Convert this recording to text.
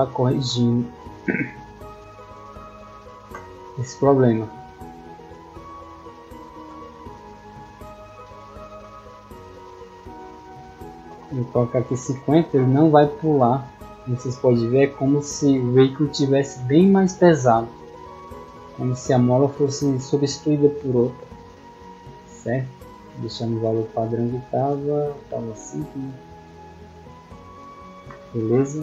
corrigindo esse problema. Vou colocar aqui 50, ele não vai pular. Como vocês podem ver, é como se o veículo tivesse bem mais pesado, como se a mola fosse substituída por outra, certo? Deixando o valor padrão que estava 5, beleza?